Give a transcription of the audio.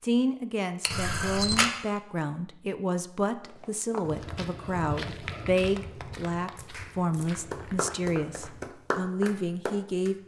Seen against that glowing background, it was but the silhouette of a crowd, vague, black, formless, mysterious. On leaving, he gave